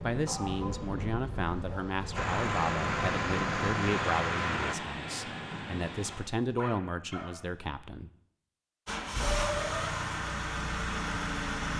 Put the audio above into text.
By this means, Morgiana found that her master Alibaba had admitted 38 robberies into his house, and that this pretended oil merchant was their captain.